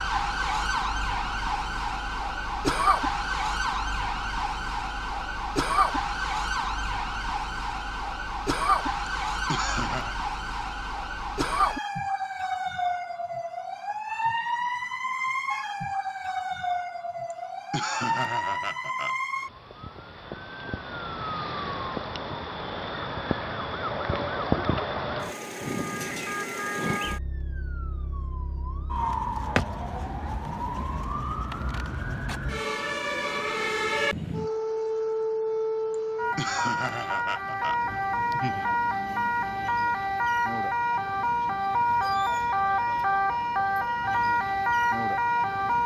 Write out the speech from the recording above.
(no speech)